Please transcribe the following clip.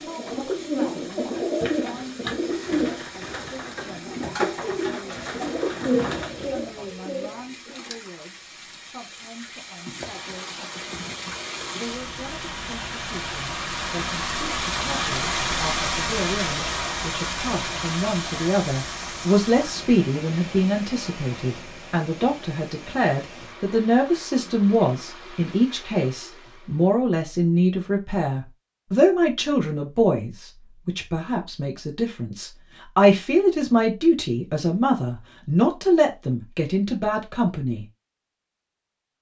먹고 싶은 거 아니야? Which had passed from one to the other, was less speedy than had been anticipated, and the doctor had declared that the nervous system was, in each case, more or less in need of repair. Though my children are boys, which perhaps makes a difference, I feel it is my duty as a mother not to let them get into bad company.